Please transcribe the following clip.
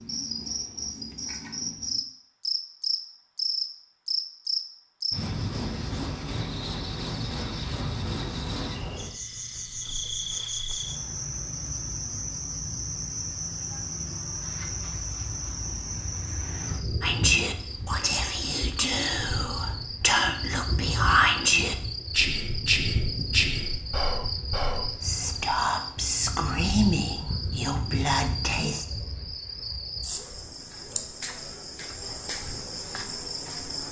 Whatever you do, don't look behind you. Stop screaming. Your blood tastes...